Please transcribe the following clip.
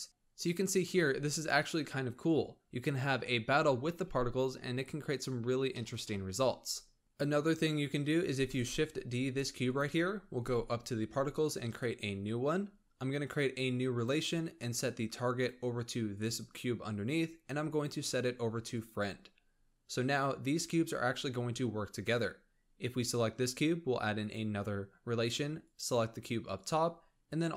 So you can see here, this is actually kind of cool. You can have a battle with the particles and it can create some really interesting results. Another thing you can do is if you Shift D this cube right here, we'll go up to the particles and create a new one. I'm going to create a new relation and set the target over to this cube underneath, and I'm going to set it over to friend. So now these cubes are actually going to work together. If we select this cube, we'll add in another relation, select the cube up top, and then